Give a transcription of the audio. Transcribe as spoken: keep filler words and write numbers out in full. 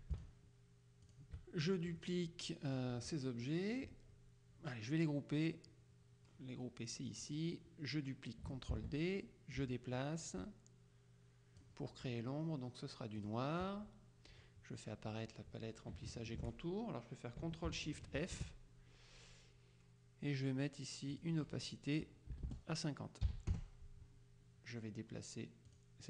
Je duplique euh, ces objets. Allez, je vais les grouper. Les grouper, c'est ici. Je duplique contrôle D. Je déplace pour créer l'ombre. Donc ce sera du noir. Je fais apparaître la palette remplissage et contour. Alors je peux faire contrôle shift F. Et je vais mettre ici une opacité à cinquante. Je vais déplacer